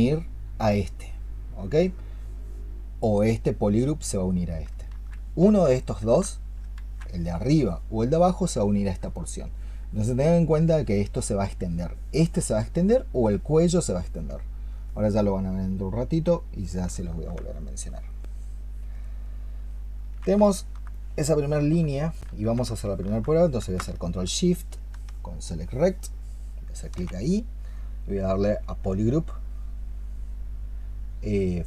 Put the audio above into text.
unir a este, ¿ok? O este polygroup se va a unir a este. Uno de estos dos, el de arriba o el de abajo, se va a unir a esta porción. Entonces tengan en cuenta que esto se va a extender. Este se va a extender o el cuello se va a extender. Ahora ya lo van a ver dentro de un ratito y ya se los voy a volver a mencionar. Tenemos esa primera línea y vamos a hacer la primera prueba. Entonces voy a hacer Control Shift con Select Rect. Voy a hacer clic ahí. Voy a darle a Polygroup